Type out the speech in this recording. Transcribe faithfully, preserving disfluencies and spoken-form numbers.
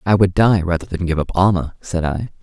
I would die rather than give up Alma, said I.